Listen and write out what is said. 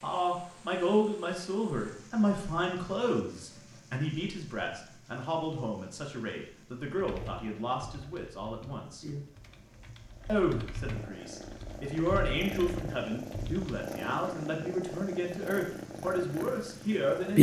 Ah, my gold and my silver, and my fine clothes. And he beat his breast, and hobbled home at such a rate that the girl thought he had lost his wits all at once. Oh, said the priest, if you are an angel from heaven, do let me out, and let me return again to earth, for it is worse here than in